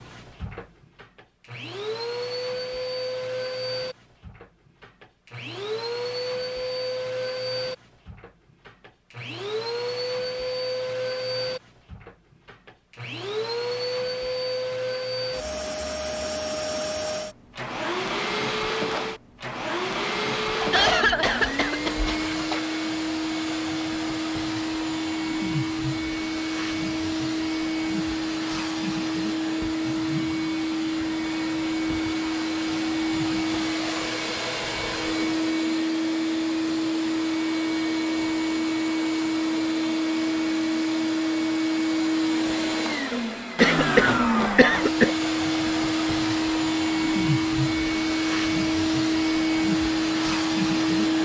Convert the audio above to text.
(no speech)